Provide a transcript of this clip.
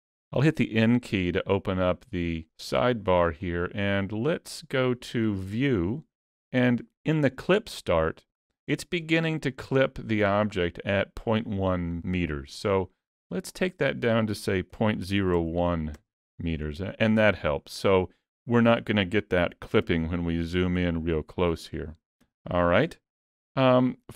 I'll hit the N key to open up the sidebar here, and let's go to View. And in the clip start, it's beginning to clip the object at 0.1 meters. So let's take that down to say 0.01 meters, and that helps. So we're not going to get that clipping when we zoom in real close here. All right.